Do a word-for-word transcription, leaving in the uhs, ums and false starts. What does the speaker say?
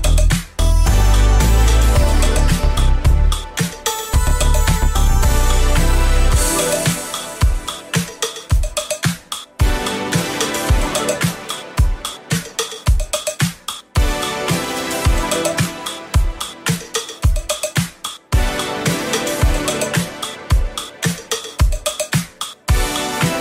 (no speech)